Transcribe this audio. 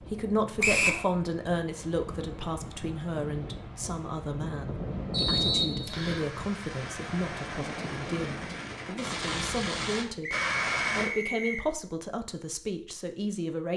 He could not forget the fond and earnest look that had passed between her and some other man, the attitude of familiar confidence, if not of positive endearment. The visitor was somewhat daunted, and it became impossible to utter the speech so easy of arrangement